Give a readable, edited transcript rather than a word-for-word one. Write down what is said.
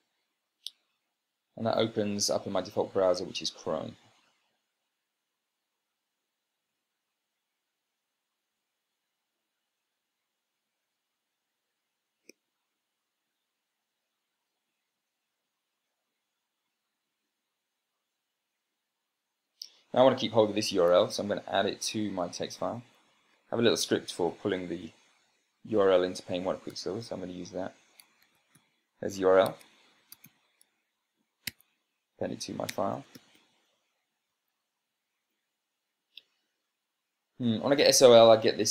And that opens up in my default browser, which is Chrome. Now I want to keep hold of this URL, so I'm going to add it to my text file. I have a little script for pulling the URL into pane 1 at Quicksilver, so I'm going to use that. There's the URL. Append it to my file. When I get SOL, I get this